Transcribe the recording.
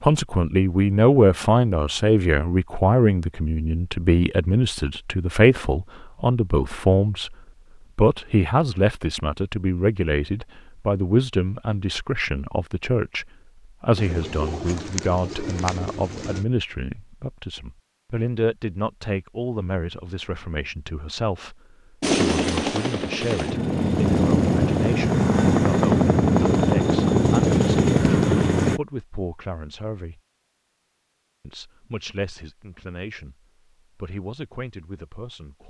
Consequently, we nowhere find our Saviour requiring the communion to be administered to the faithful under both forms, but he has left this matter to be regulated by the wisdom and discretion of the Church, as he has done with regard to the manner of administering baptism. Belinda did not take all the merit of this reformation to herself. She was most willing to share it in her own imagination, not only with the Lex and Miss, but with poor Clarence Hervey, much less his inclination. But he was acquainted with a person